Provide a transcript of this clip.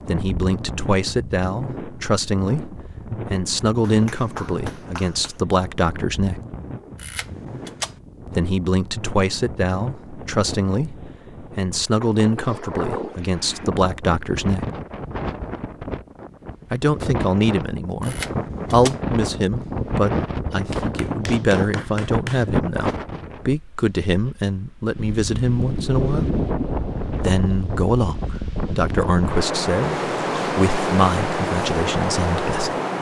Then he blinked twice at Dal, trustingly, and snuggled in comfortably against the Black Doctor's neck. Then he blinked twice at Dal, trustingly, and snuggled in comfortably against the Black Doctor's neck. I don't think I'll need him anymore. I'll miss him, but I think it would be better if I don't have him now. Be good to him and let me visit him once in a while. Then go along, Dr. Arnquist said, with my congratulations and blessing.